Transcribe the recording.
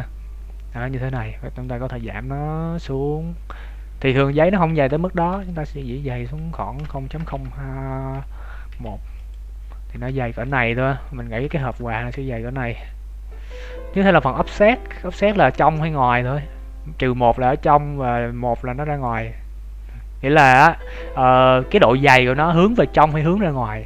đó, như thế này, và chúng ta có thể giảm nó xuống. Thì thường giấy nó không dày tới mức đó, chúng ta sẽ chỉ dày xuống khoảng 0.01 thì nó dày cỡ này thôi. Mình nghĩ cái hộp quà nó sẽ dày cỡ này. Tiếp theo là phần offset là trong hay ngoài thôi, -1 là ở trong và 1 là nó ra ngoài, nghĩa là cái độ dày của nó hướng về trong hay hướng ra ngoài.